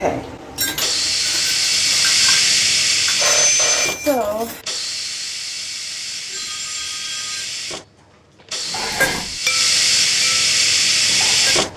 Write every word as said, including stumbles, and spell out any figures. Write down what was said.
Okay. So